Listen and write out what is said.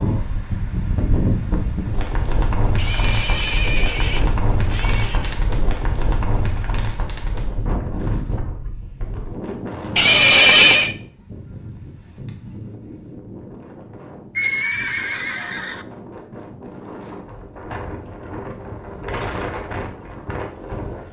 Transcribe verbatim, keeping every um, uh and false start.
(no speech)